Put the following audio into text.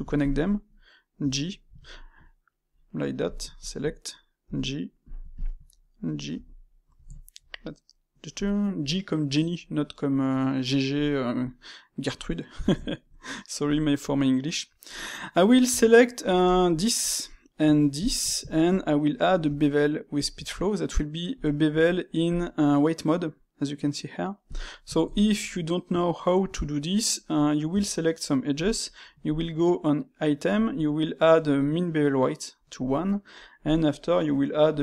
to connect them, G, like that, select, G, G, G comme Jenny, not comme GG, Gertrude. Sorry for my English. I will select this and this, and I will add a bevel with speed flow. That will be a bevel in weight mode, as you can see here. So if you don't know how to do this, you will select some edges, you will go on item, you will add a min bevel weight to 1, and after you will add